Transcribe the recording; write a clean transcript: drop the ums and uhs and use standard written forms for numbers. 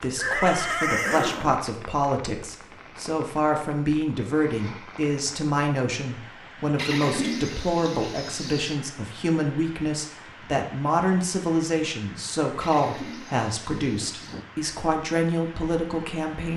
This quest for the fleshpots of politics, so far from being diverting, is, to my notion, one of the most deplorable exhibitions of human weakness that modern civilization, so-called, has produced. These quadrennial political campaigns